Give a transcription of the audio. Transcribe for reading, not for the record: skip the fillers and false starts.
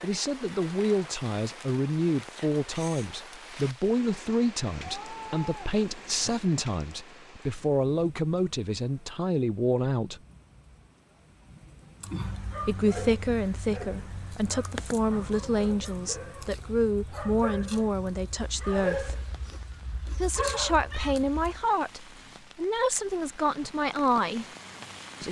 But he said that the wheel tyres are renewed 4 times, the boiler 3 times, and the paint 7 times before a locomotive is entirely worn out. It grew thicker and thicker, and took the form of little angels that grew more and more when they touched the earth. I feel such a sharp pain in my heart, and now something has got into my eye.